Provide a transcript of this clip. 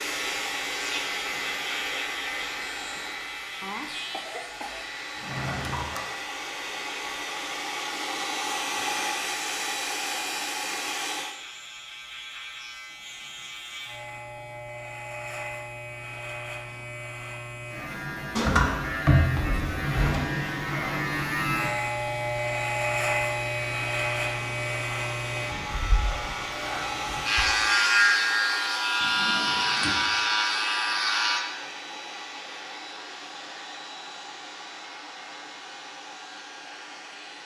(no speech)